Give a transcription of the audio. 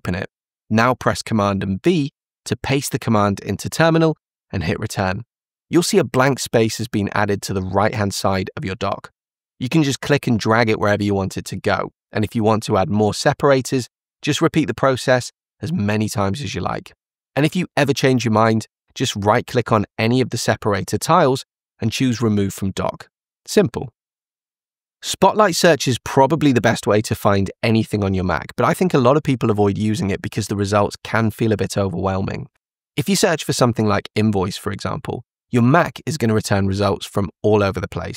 open it. Now press Command and V to paste the command into terminal and hit return. You'll see a blank space has been added to the right-hand side of your dock. You can just click and drag it wherever you want it to go. And if you want to add more separators, just repeat the process as many times as you like. And if you ever change your mind, just right-click on any of the separator tiles and choose Remove from Dock. Simple. Spotlight Search is probably the best way to find anything on your Mac, but I think a lot of people avoid using it because the results can feel a bit overwhelming. If you search for something like invoice, for example, your Mac is going to return results from all over the place.